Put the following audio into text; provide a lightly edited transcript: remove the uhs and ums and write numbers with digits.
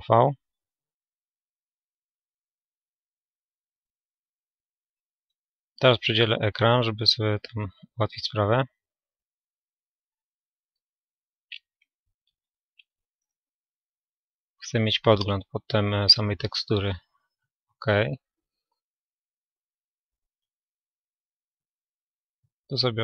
Frau. Teraz przydzielę ekran, żeby sobie tam ułatwić sprawę. Chcę mieć podgląd potem samej tekstury. OK. To sobie